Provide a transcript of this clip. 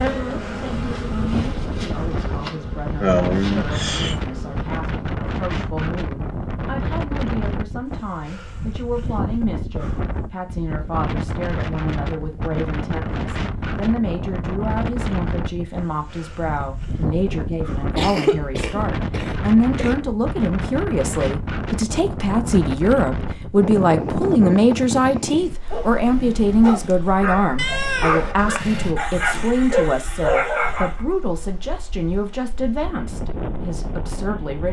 I've had an idea for some time that you were plotting mischief. Patsy and her father stared at one another with grave intentness. Then the Major drew out his handkerchief and mopped his brow. The Major gave an involuntary start, and then turned to look at him curiously. But to take Patsy to Europe would be like pulling the Major's eye teeth or amputating his good right arm. I would ask you to explain to us, sir, the brutal suggestion you have just advanced. His absurdly rich